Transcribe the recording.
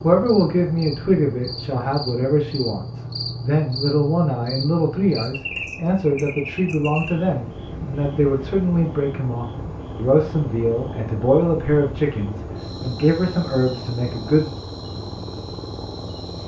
Whoever will give me a twig of it shall have whatever she wants. Then Little One Eye and Little Three Eyes answered that the tree belonged to them, and that they would certainly break him off, to roast some veal, and to boil a pair of chickens, and gave her some herbs to make a good